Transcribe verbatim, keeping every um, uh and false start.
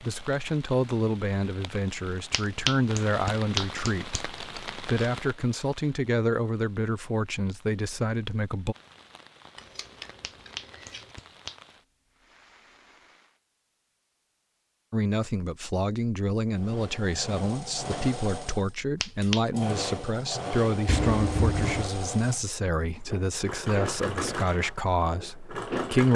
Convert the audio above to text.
Discretion told the little band of adventurers to return to their island retreat, but after consulting together over their bitter fortunes, they decided to make a bold nothing but flogging, drilling, and military settlements. The people are tortured, enlightenment is suppressed. Throw these strong fortresses was necessary to the success of the Scottish cause. King